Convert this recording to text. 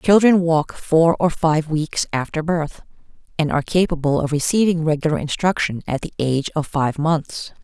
Children walk 4 or 5 weeks after birth and are capable of receiving regular instruction at the age of 5 months.